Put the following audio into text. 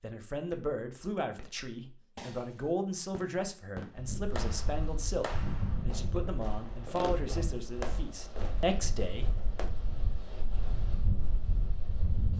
Then her friend the bird flew out of the tree, and brought a gold and silver dress for her, and slippers of spangled silk, and she put them on, and followed her sisters to the feast. Next day